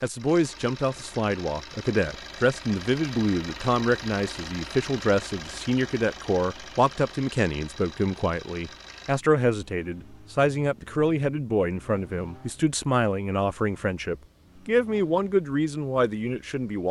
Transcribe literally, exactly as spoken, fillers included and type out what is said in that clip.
As the boys jumped off the slidewalk, a cadet, dressed in the vivid blue that Tom recognized as the official dress of the Senior Cadet Corps, walked up to McKenny and spoke to him quietly. Astro hesitated, sizing up the curly-headed boy in front of him, who stood smiling and offering friendship. "Give me one good reason why the unit shouldn't be